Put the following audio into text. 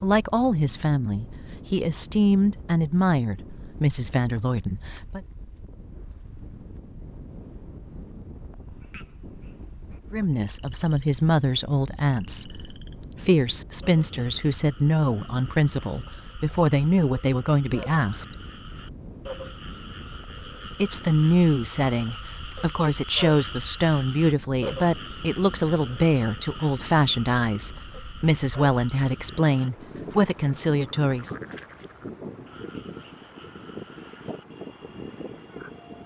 Like all his family, he esteemed and admired Mrs. van der Luyden, but grimness of some of his mother's old aunts, fierce spinsters who said no on principle before they knew what they were going to be asked. It's the new setting. Of course, it shows the stone beautifully, but it looks a little bare to old-fashioned eyes, Mrs. Welland had explained, with a conciliatory